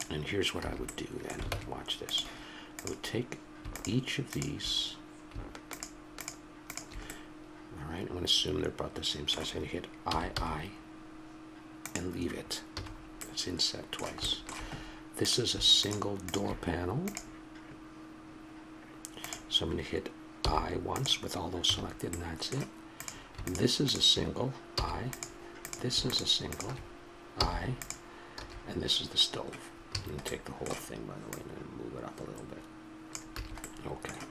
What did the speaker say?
And here's what I would do then. Watch this. I would take each of these. All right, I'm going to assume they're about the same size. I'm going to hit I, and leave it. Let's inset twice. This is a single door panel. So I'm going to hit I once with all those selected, and that's it. This is a single I. This is a single I. And this is the stove. I'm going to take the whole thing, by the way, and move it up a little bit. Okay,